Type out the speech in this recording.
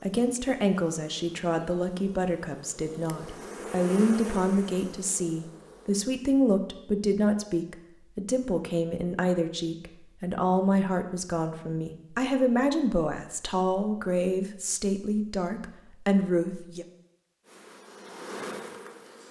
Against her ankles as she trod, the lucky buttercups did nod. I leaned upon the gate to see. The sweet thing looked, but did not speak. A dimple came in either cheek, and all my heart was gone from me. I have imagined Boaz, tall, grave, stately, dark, and Ruth,